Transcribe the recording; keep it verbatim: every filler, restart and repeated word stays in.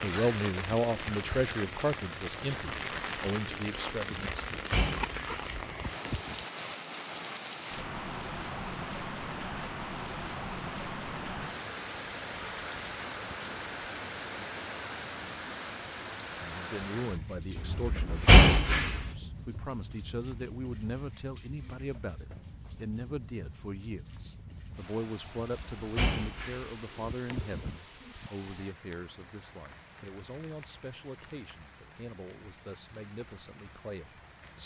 He well knew how often the treasury of Carthage was emptied, owing to the extravagance. Been ruined by the extortion of the Jews. We promised each other that we would never tell anybody about it, and never did for years. The boy was brought up to believe in the care of the Father in heaven over the affairs of this life. But it was only on special occasions that Hannibal was thus magnificently clad.